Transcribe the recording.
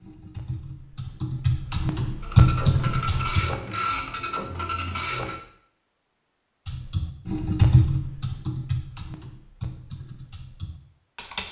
(no speech)